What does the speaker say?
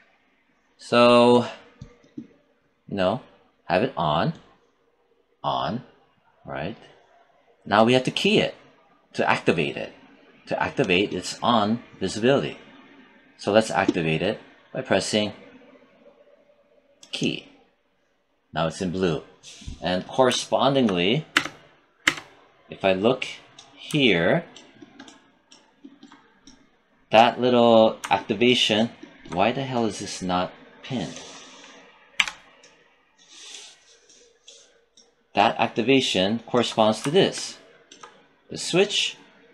So, no, have it on, right? Now we have to key it to activate it. To activate its on visibility. So let's activate it by pressing key. Now it's in blue. And correspondingly, if I look here, that little activation, why the hell is this not pinned? That activation corresponds to this. The switch